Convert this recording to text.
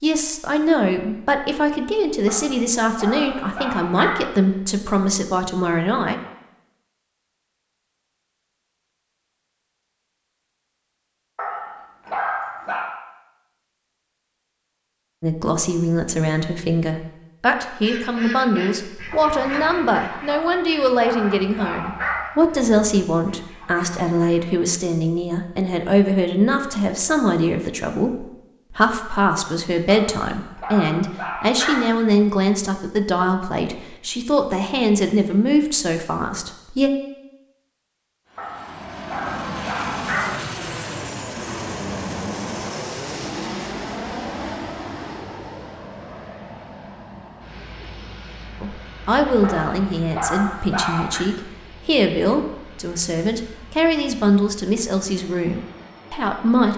Yes, I know, but if I could get into the city this afternoon, I think I might get them to promise it by tomorrow night. The glossy ringlets around her finger. But here come the bundles. What a number! No wonder you were late in getting home. What does Elsie want? Asked Adelaide, who was standing near, and had overheard enough to have some idea of the trouble. 1:30 was her bedtime, and, as she now and then glanced up at the dial plate, she thought the hands had never moved so fast. Yet I will, darling, he answered, pinching her cheek. Here, Bill, to a servant, carry these bundles to Miss Elsie's room. How it might